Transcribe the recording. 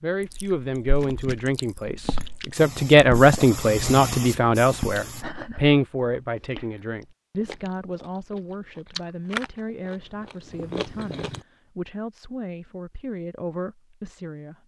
Very few of them go into a drinking place, except to get a resting place not to be found elsewhere, paying for it by taking a drink. This god was also worshipped by the military aristocracy of Mitanni, which held sway for a period over Assyria.